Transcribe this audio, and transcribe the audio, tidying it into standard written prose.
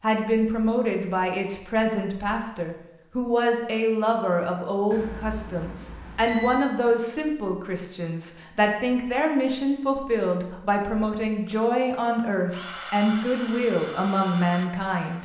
had been promoted by its present pastor, who was a lover of old customs, and one of those simple Christians that think their mission fulfilled by promoting joy on earth and goodwill among mankind.